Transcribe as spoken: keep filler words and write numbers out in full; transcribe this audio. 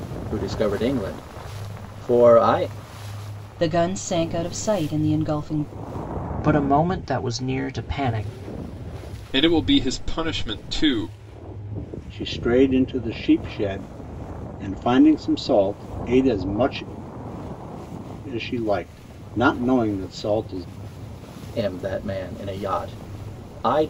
who discovered England. For I... The gun sank out of sight in the engulfing... But a moment that was near to panic. And it will be his punishment, too. She strayed into the sheep shed, and finding some salt, ate as much as she liked, not knowing that salt is... Am that man in a yacht. I